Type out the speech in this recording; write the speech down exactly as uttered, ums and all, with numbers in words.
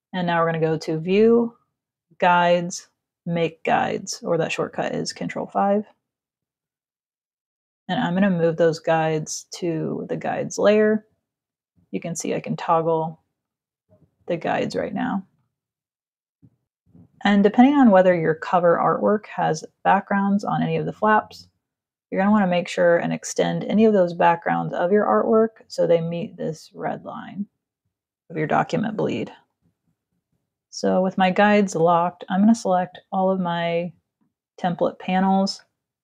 And now we're going to go to View, Guides, Make Guides, or that shortcut is Control five. And I'm going to move those guides to the guides layer. You can see I can toggle the guides right now. And depending on whether your cover artwork has backgrounds on any of the flaps, you're going to want to make sure and extend any of those backgrounds of your artwork so they meet this red line of your document bleed. So with my guides locked, I'm going to select all of my template panels